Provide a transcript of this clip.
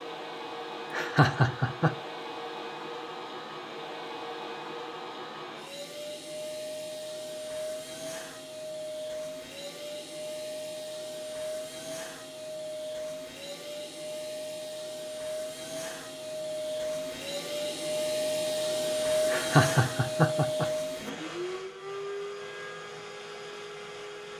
(no speech)